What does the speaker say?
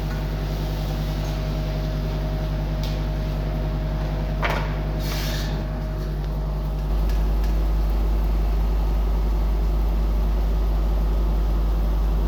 (no speech)